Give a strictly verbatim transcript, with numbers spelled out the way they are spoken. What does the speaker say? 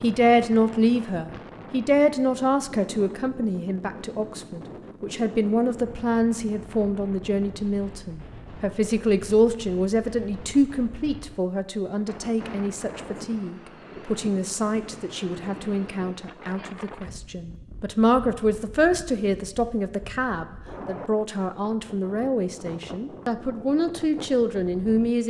He dared not leave her. He dared not ask her to accompany him back to Oxford, which had been one of the plans he had formed on the journey to Milton. Her physical exhaustion was evidently too complete for her to undertake any such fatigue, putting the sight that she would have to encounter out of the question. But Margaret was the first to hear the stopping of the cab that brought her aunt from the railway station. I put one or two children in whom he is